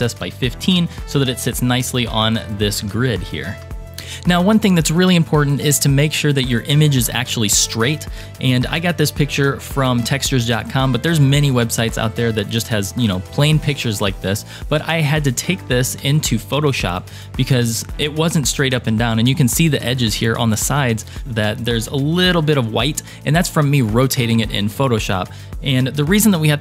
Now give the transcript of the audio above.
this by 15 so that it sits nicely on this grid here. Now, one thing that's really important is to make sure that your image is actually straight. And I got this picture from textures.com, but there's many websites out there that just has, plain pictures like this. But I had to take this into Photoshop because it wasn't straight up and down. And you can see the edges here on the sides that there's a little bit of white, and that's from me rotating it in Photoshop. And the reason that we have